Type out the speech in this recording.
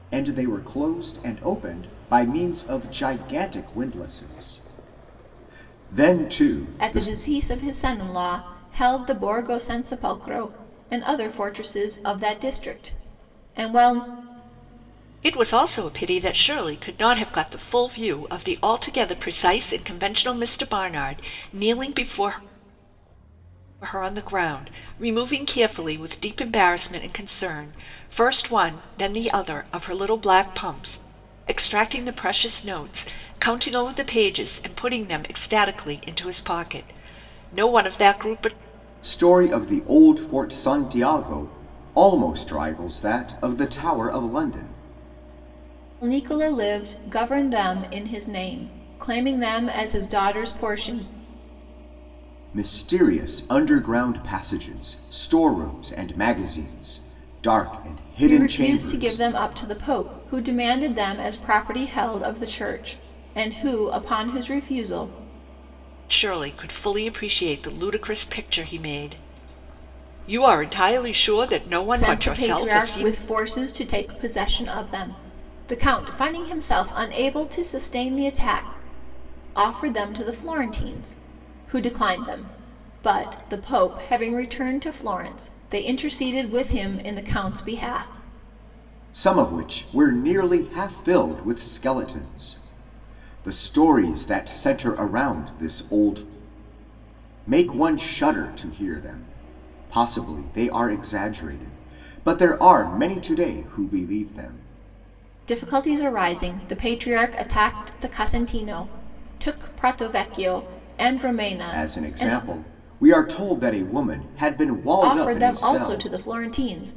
and they were closed and opened by means of gigantic windlasses. Then, too, at the decease of his son-in-law, held the Borgo San Sepolcro and other fortresses of that district. And well, it was also a pity that Shirley could not have got the full view of the altogether precise and conventional Mr. Barnard kneeling before her on the ground, removing carefully with deep embarrassment and concern, first one, then the other of her little black pumps, extracting the precious notes, counting over the pages, and putting them ecstatically into his pocket. No one of that group but story of the old Fort Santiago almost rivals that of the Tower of London. Niccolo lived, governed them in his name, claiming them as his daughter's portion. Mysterious underground passages, storerooms and magazines, dark and hidden chambers. He refused to give them up to the Pope, who demanded them as property held of the Church, and who, upon his refusal, Shirley could fully appreciate the ludicrous picture he made. You are entirely sure that no one but yourself has seen with forces to take possession of them. The Count, finding himself unable to sustain the attack, offered them to the Florentines, who declined them. But the Pope having returned to Florence, they interceded with him in the Count's behalf, some of which were nearly half filled with skeletons. The stories that center around this old make one shudder to hear them. Possibly they are exaggerated, but there are many today who believe them. Difficulties arising, the Patriarch attacked the Casentino, took Prato Vecchio and Romena. As an example, we are told that a woman had been walled up in a cell. Offered them also to the Florentines,